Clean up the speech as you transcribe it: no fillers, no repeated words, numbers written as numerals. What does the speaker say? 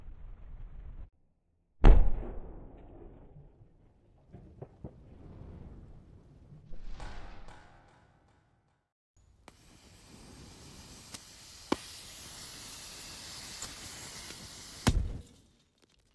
(no speech)